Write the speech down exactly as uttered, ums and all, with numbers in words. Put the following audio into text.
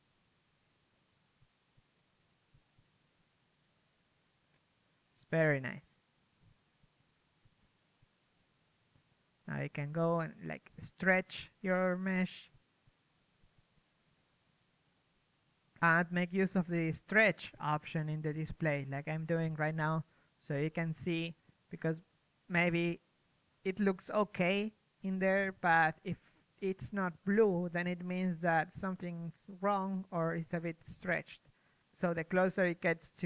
It's very nice. Now you can go and like stretch your mesh and make use of the stretch option in the display like I'm doing right now, so you can see, because maybe it looks okay in there, but if it's not blue, then it means that something's wrong or it's a bit stretched. So the closer it gets to